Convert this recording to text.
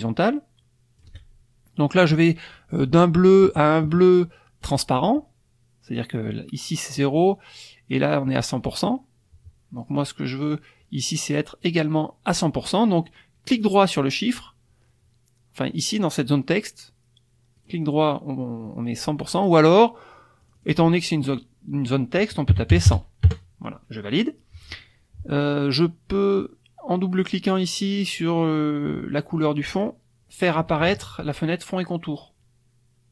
horizontale. Donc là, je vais d'un bleu à un bleu transparent, c'est-à-dire que ici c'est 0, et là on est à 100%. Donc moi ce que je veux ici c'est être également à 100%, donc clic droit sur le chiffre, enfin ici dans cette zone texte, clic droit on met 100%, ou alors, étant donné que c'est une zone texte, on peut taper 100. Voilà, je valide. Je peux, en double-cliquant ici sur la couleur du fond, faire apparaître la fenêtre fond et contour.